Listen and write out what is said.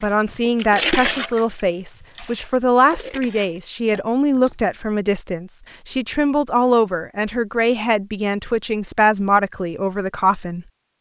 But on seeing that precious little face, which for the last 3 days she had only looked at from a distance, she trembled all over, and her grey head began twitching spasmodically over the coffin.